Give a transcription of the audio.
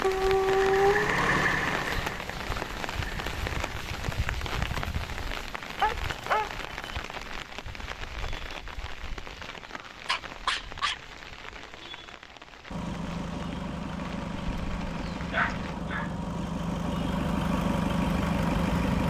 (no speech)